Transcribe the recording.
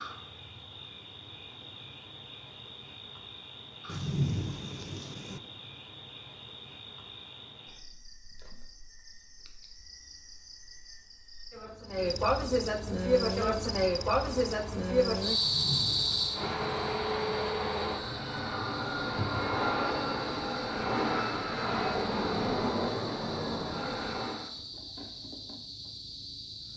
(no speech)